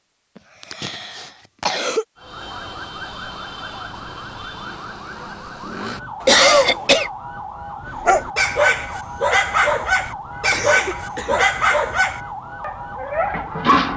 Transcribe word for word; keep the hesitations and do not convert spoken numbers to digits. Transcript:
(no speech)